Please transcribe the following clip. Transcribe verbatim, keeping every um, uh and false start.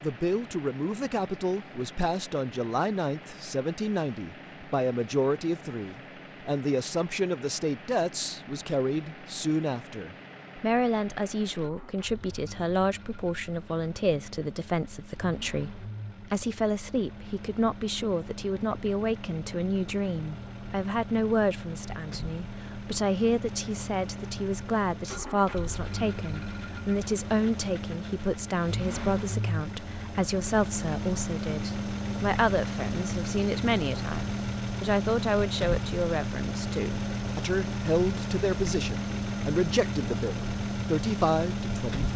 The bill to remove the capital was passed on July ninth, seventeen ninety, by a majority of three, and the assumption of the state debts was carried soon after. Maryland, as usual, contributed her large proportion of volunteers to the defense of the country. As he fell asleep, he could not be sure that he would not be awakened to a new dream. I have had no word from Mister Anthony, but I hear that he said that he was glad that his father was not taken, and that his own taking he puts down to his brother's account, as yourself, sir, also did. My other friends have seen it many a time, but I thought I would show it to your reverence too. Hatcher held to their position and rejected the bill, thirty-five to twenty-three.